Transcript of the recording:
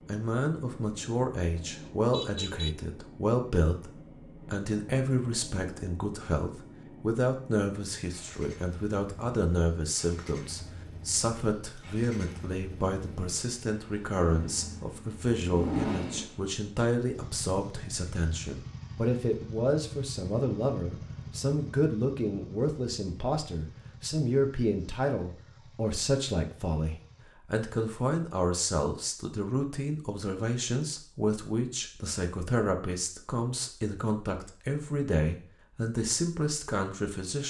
A man of mature age, well-educated, well-built, and in every respect in good health, without nervous history and without other nervous symptoms, suffered vehemently by the persistent recurrence of a visual image which entirely absorbed his attention. But if it was for some other lover, some good-looking, worthless impostor, some European title, or such like folly, and confine ourselves to the routine observations with which the psychotherapist comes in contact every day, and the simplest country physician